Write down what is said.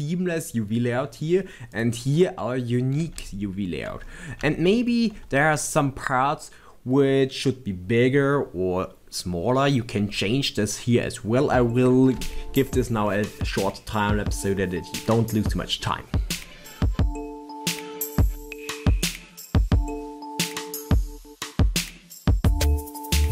seamless UV layout here, and here our unique UV layout. And maybe there are some parts which should be bigger or smaller. You can change this here as well. I will give this now a short time lapse so that you don't lose too much time.